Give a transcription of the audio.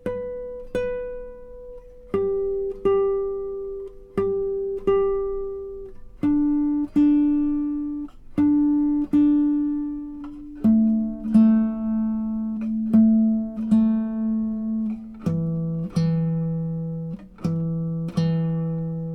(no speech)